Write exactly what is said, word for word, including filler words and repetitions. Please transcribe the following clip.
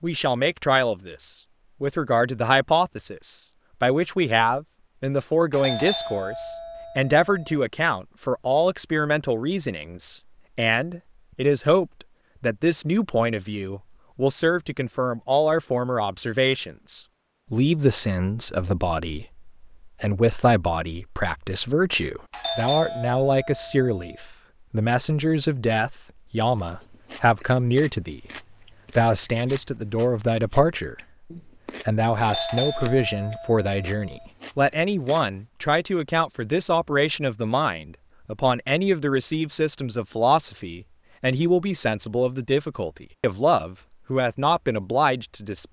We shall make trial of this, with regard to the hypothesis, by which we have, in the foregoing discourse, endeavored to account for all experimental reasonings, and it is hoped that this new point of view will serve to confirm all our former observations. Leave the sins of the body, and with thy body practice virtue. Thou art now like a sear leaf. The messengers of death, Yama, have come near to thee. Thou standest at the door of thy departure, and thou hast no provision for thy journey. Let any one try to account for this operation of the mind upon any of the received systems of philosophy, and he will be sensible of the difficulty of love, who hath not been obliged to despair.